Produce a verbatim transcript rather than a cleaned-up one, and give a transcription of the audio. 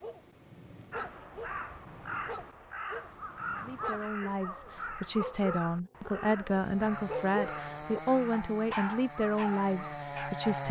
Leave their own lives, but she stayed on. Uncle Edgar and Uncle Fred, they all went away and lived their own lives, but she stayed